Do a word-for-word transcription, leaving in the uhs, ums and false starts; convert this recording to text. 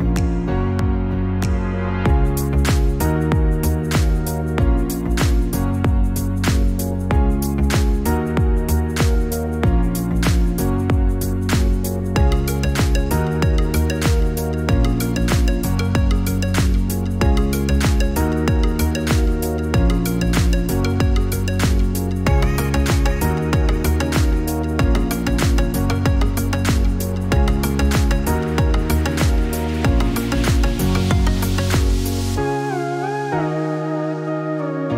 (no speech)